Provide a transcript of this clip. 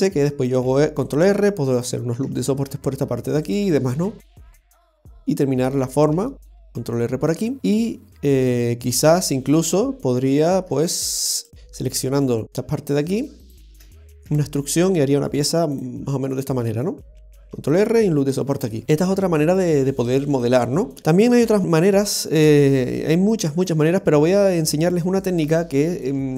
que después yo hago control R, puedo hacer unos loops de soportes por esta parte de aquí y demás, ¿no? Y terminar la forma, control R por aquí. Y quizás incluso podría, pues, seleccionando esta parte de aquí, una instrucción y haría una pieza más o menos de esta manera, ¿no? Control R y un loop de soporte aquí. Esta es otra manera de poder modelar, ¿no? También hay otras maneras, hay muchas maneras, pero voy a enseñarles una técnica que